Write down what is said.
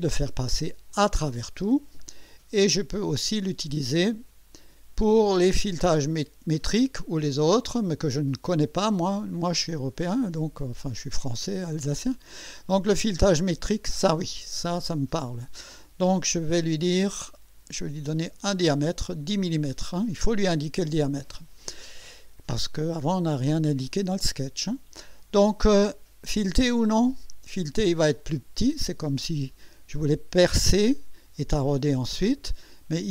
de faire passer à travers tout. Et je peux aussi l'utiliser pour les filetages métriques ou les autres, mais que je ne connais pas. Moi je suis européen, donc enfin je suis français, alsacien. Donc le filetage métrique, ça oui, ça me parle. Donc je vais lui dire, je vais lui donner un diamètre 10 mm. Hein. Il faut lui indiquer le diamètre. Parce qu'avant on n'a rien indiqué dans le sketch. Hein. Donc fileté ou non, fileté il va être plus petit, c'est comme si je voulais percer et tarauder ensuite.